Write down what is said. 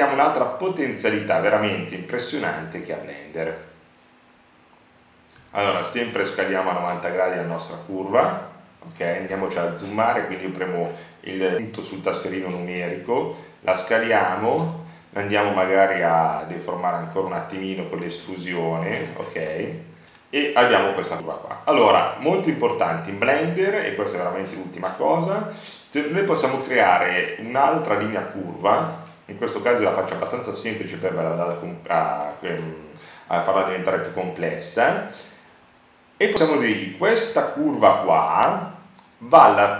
un'altra potenzialità veramente impressionante che ha Blender. Allora, sempre scaliamo a 90 gradi la nostra curva, ok, andiamoci a zoomare, quindi io premo il punto sul tastierino numerico, la scaliamo, andiamo magari a deformare ancora un attimino con l'estrusione, ok, e abbiamo questa curva qua. Allora, molto importante in Blender, e questa è veramente l'ultima cosa, se noi possiamo creare un'altra linea curva, in questo caso la faccio abbastanza semplice per farla diventare più complessa, e possiamo dire questa curva qua va